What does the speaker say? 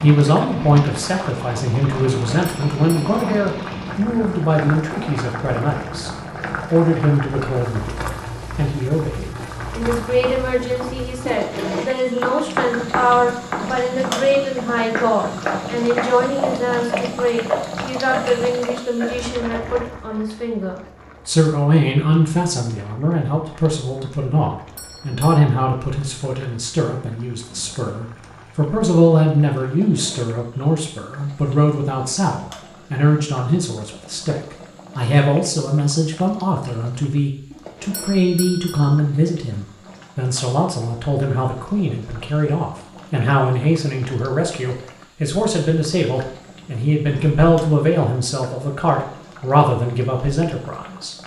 He was on the point of sacrificing him to his resentment when Guinevere, moved by the entreaties of Prytametis, ordered him to withhold money, and he obeyed. In this great emergency, he said, there is no strength or power but in the great and high God. And in joining his hands to pray, he rubbed the ring which the magician had put on his finger. Sir Owain unfastened the armor and helped Percival to put it on, and taught him how to put his foot in the stirrup and use the spur. For Percival had never used stirrup nor spur, but rode without saddle, and urged on his horse with a stick. I have also a message from Arthur unto thee, to pray thee to come and visit him. Then Sir Launcelot told him how the queen had been carried off, and how in hastening to her rescue, his horse had been disabled, and he had been compelled to avail himself of the cart rather than give up his enterprise.